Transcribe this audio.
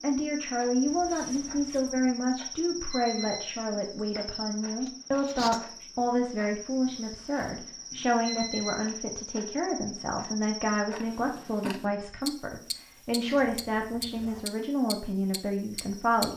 And dear Charlie, you will not miss me so very much. Do pray let Charlotte wait upon you. Philip thought all this very foolish and absurd, showing that they were unfit to take care of themselves, and that Guy was neglectful of his wife's comfort. In short, establishing his original opinion of their youth and folly.